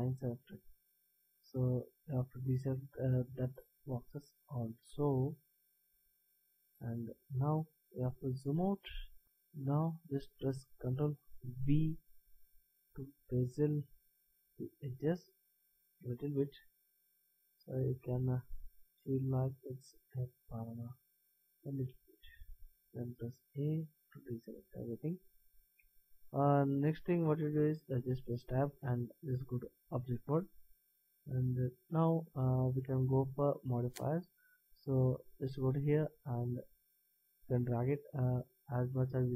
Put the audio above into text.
selected. So after deselect that boxes also, and now we have to zoom out. Now just press Ctrl V to bezel the edges a little bit, so you can feel like it's a little bit. Then press A to deselect everything. Next thing what you do is just press tab and just go to object mode, and now we can go for modifiers. So just go to here and then drag it as much as